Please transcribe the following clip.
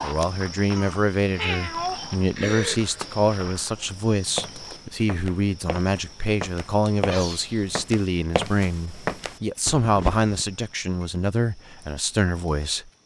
For while her dream ever evaded her, and yet never ceased to call her with such a voice, as he who reads on a magic page of the calling of elves hears steadily in his brain. Yet somehow behind the suggestion was another and a sterner voice,